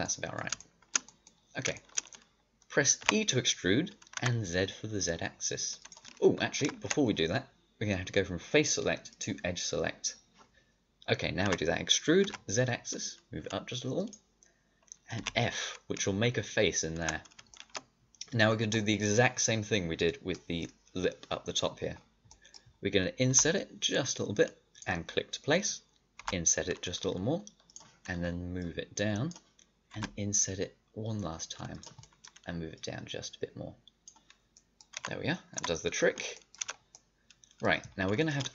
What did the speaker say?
That's about right. Okay. Press E to extrude and Z for the Z axis. Oh, actually, before we do that, we're going to have to go from face select to edge select. Okay, now we do that. Extrude, Z axis, move it up just a little, and F, which will make a face in there. Now we're going to do the exact same thing we did with the lip up the top here. We're going to inset it just a little bit and click to place, inset it just a little more, and then move it down and inset it one last time and move it down just a bit more. There we are, that does the trick. Right, now we're going to have to